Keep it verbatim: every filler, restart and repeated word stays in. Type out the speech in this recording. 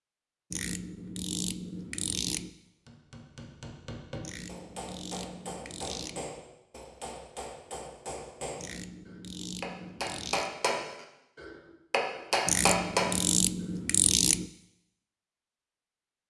(no speech)